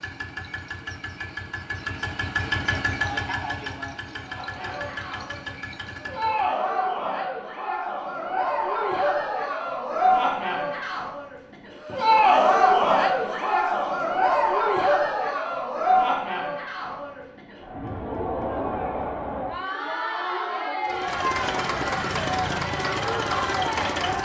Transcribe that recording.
(no speech)